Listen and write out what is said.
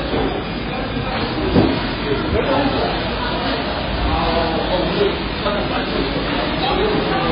(no speech)